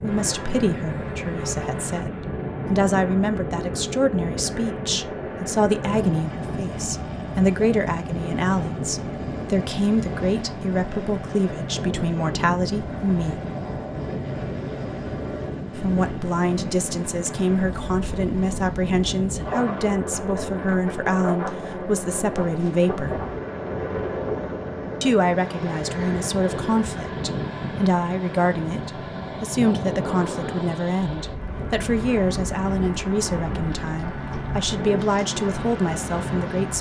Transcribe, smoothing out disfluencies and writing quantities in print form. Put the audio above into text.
"We must pity her," Teresa had said, and as I remembered that extraordinary speech, and saw the agony in her face, and the greater agony in Alan's, there came the great irreparable cleavage between mortality and me. From what blind distances came her confident misapprehensions, how dense, both for her and for Alan, was the separating vapor. Too, I recognized her in a sort of conflict, and I, regarding it, assumed that the conflict would never end, that for years, as Alan and Teresa reckoned time, I should be obliged to withhold myself from the great